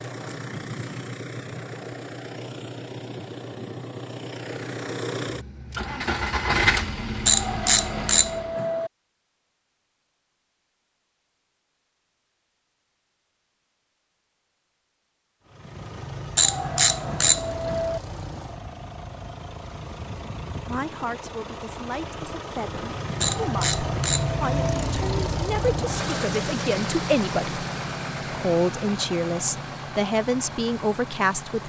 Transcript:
My heart will be as light as a feather. Kumai quietly determined never to speak of it again to anybody. Cold and cheerless, the heavens being overcast with